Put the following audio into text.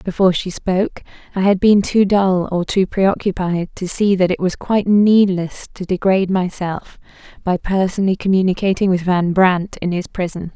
Before she spoke, I had been too dull or too preoccupied to see that it was quite needless to degrade myself by personally communicating with Van Brandt in his prison.